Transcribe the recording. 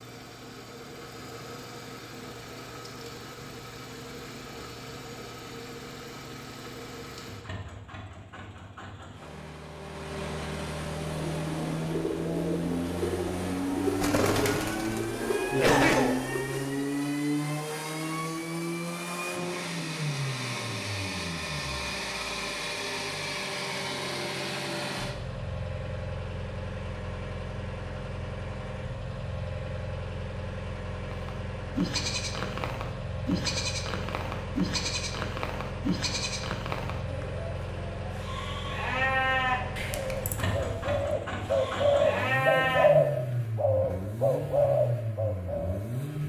(no speech)